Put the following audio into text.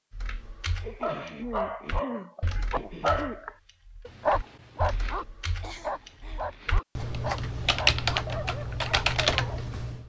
(no speech)